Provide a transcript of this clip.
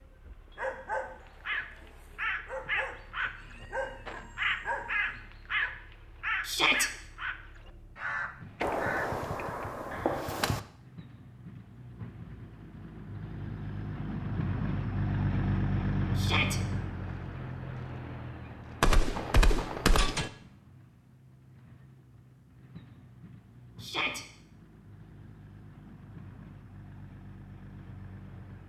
Shit! Shit! Shit!